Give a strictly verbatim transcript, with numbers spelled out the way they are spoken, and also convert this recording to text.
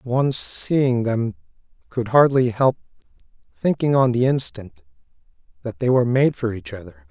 Once seeing them could hardly help thinking on the instant that they were made for each other.